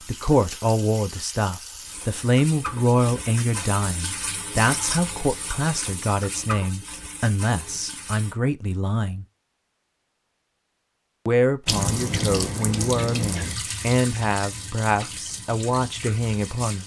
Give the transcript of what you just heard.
The court all wore the stuff, the flame of royal anger dying. That's how court plaster got its name, unless I'm greatly lying. Wear upon your coat when you are a man, and have, perhaps, a watch to hang upon